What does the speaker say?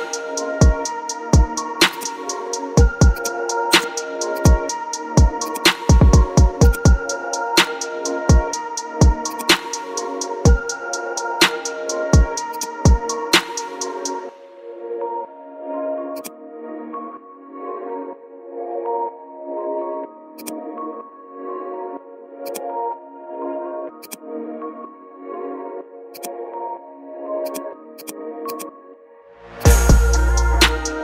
(no speech)